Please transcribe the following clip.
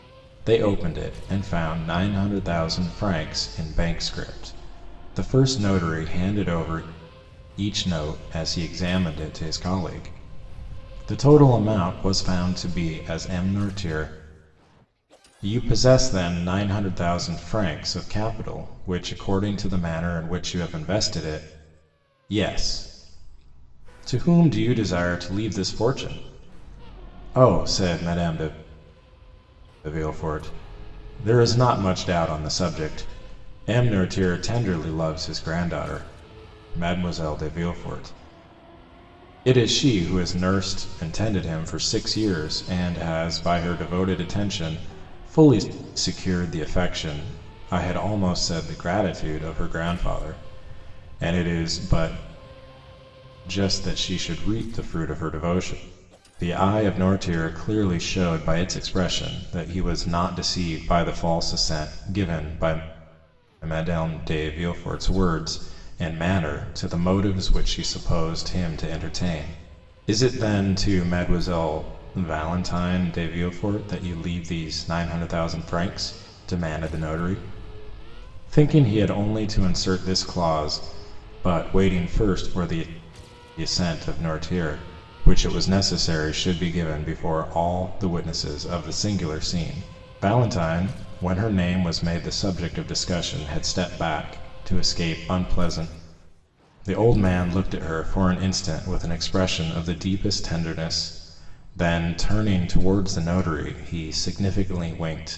They opened it and found 900,000 francs in bank script. The first notary handed over each note as he examined it to his colleague. The total amount was found to be as M. Noirtier. You possess then 900,000 francs of capital, which, according to the manner in which you have invested it, yes. To whom do you desire to leave this fortune? Oh, said Madame de Villefort, there is not much doubt on the subject. M. Noirtier tenderly loves his granddaughter, Mademoiselle de Villefort. It is she who has nursed and tended him for 6 years, and has, by her devoted attention, fully secured the affection, I had almost said the gratitude, of her grandfather, and it is but just that she should reap the fruit of her devotion. The eye of Noirtier clearly showed by its expression that he was not deceived by the false assent given by Madame de Villefort's words and manner to the motives which she supposed him to entertain. Is it then to Mademoiselle Valentine de Villefort that you leave these 900,000 francs? Demanded the notary, thinking he had only to insert this clause, but waiting first for the assent of Noirtier, which it was necessary should be given before all the witnesses of the singular scene. Valentine, when her name was made the subject of discussion, had stepped back to escape unpleasant. The old man looked at her for an instant with an expression of the deepest tenderness. Then, turning towards the notary, he significantly winked